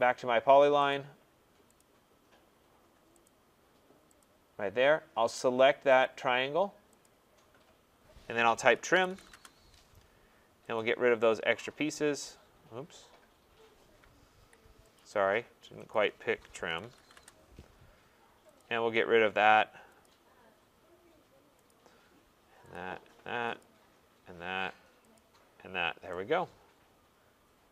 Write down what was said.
back to my polyline. Right there. I'll select that triangle, and then I'll type trim, and we'll get rid of those extra pieces. Oops. Sorry, didn't quite pick trim. And we'll get rid of that, and that, and that, and that, and that. There we go.